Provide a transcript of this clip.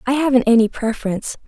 I haven't any preference.